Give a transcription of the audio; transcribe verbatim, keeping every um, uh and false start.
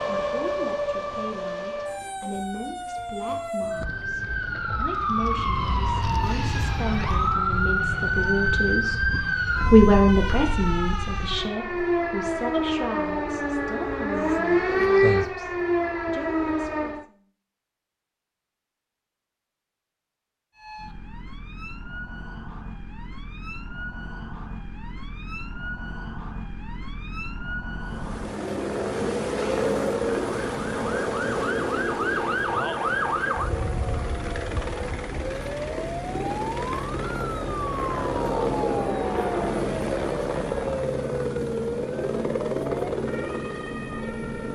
A blue electric daylight, and enormous black marks, quite motionless, unsuspended in the midst of the waters. We were in the presence of the ship whose seven shrouds still hung from the clasps. During this presence,